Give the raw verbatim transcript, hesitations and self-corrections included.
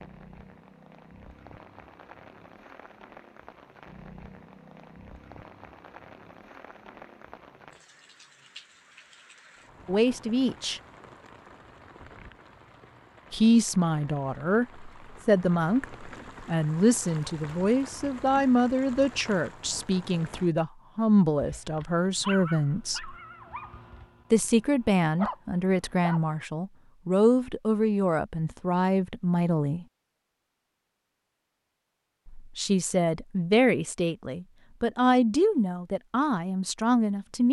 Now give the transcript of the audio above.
Waste of each. Peace, my daughter, said the monk, and listen to the voice of thy mother the church speaking through the humblest of her servants. The secret band, under its Grand Marshal, roved over Europe and thrived mightily. She said, very stately, but I do know that I am strong enough to meet